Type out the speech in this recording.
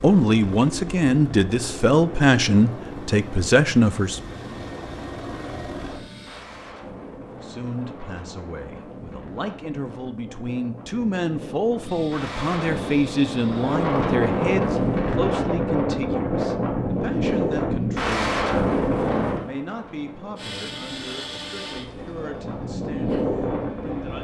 Only once again did this fell passion take possession of her, soon to pass away, with a like interval between. Two men fall forward upon their faces in line with their heads closely contiguous. The passion that controls may not be popular under a strictly Puritan standard.